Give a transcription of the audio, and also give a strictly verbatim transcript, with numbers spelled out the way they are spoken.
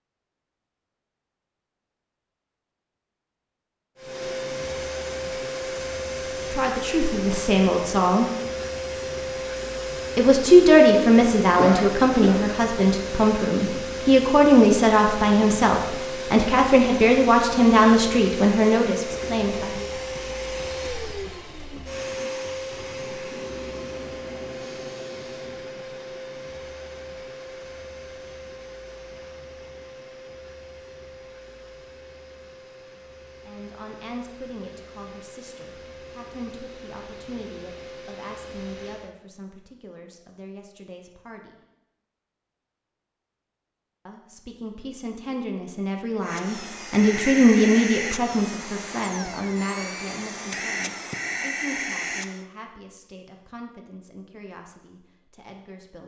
Tried the truth of this same old song. It was too dirty for Missus Allen to accompany her husband to the pump room. He accordingly set off by himself, and Catherine had barely watched him down the street when her notice was claimed by her. And on Anne's putting it to call her sister, Catherine took the opportunity of, of asking the other for some particulars of their yesterday's party. Speaking peace and tenderness in every line, and entreating the immediate presence of her friend on a matter of the utmost importance, hastened Catherine in the happiest state of confidence and curiosity to Edgar's building.